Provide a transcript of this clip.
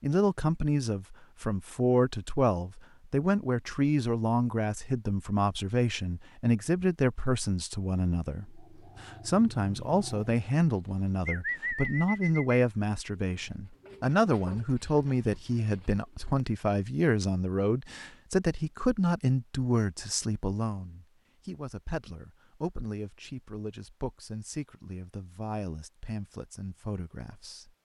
In little companies of from 4 to 12, they went where trees or long grass hid them from observation and exhibited their persons to one another. Sometimes also they handled one another, but not in the way of masturbation. Another one, who told me that he had been 25 years on the road, said that he could not endure to sleep alone. He was a peddler, openly of cheap religious books and secretly of the vilest pamphlets and photographs.